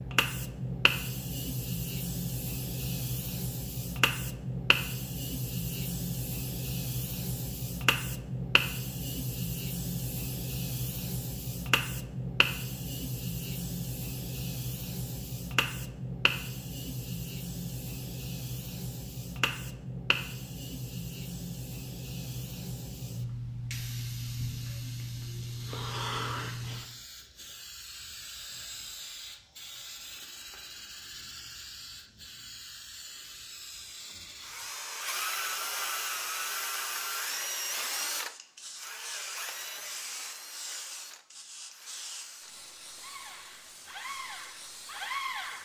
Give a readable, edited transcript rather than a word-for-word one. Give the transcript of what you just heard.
(no speech)